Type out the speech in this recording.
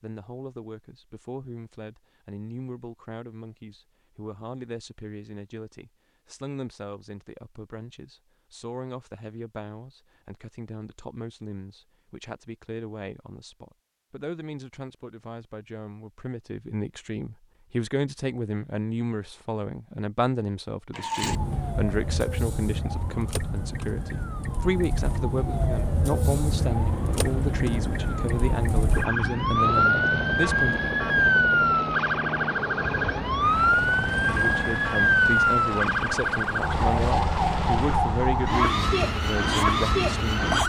Then the whole of the workers, before whom fled an innumerable crowd of monkeys, who were hardly their superiors in agility, slung themselves into the upper branches, sawing off the heavier boughs and cutting down the topmost limbs, which had to be cleared away on the spot. But though the means of transport devised by Joam were primitive in the extreme, he was going to take with him a numerous following and abandon himself to the stream under exceptional conditions of comfort and security. 3 weeks after the work was begun, not one was standing of all the trees which had covered the angle of the Amazon and the Nile. At this point, which he had come, pleased everyone, excepting perhaps Manuel, who would, for very good reason, prefer to leave the stream.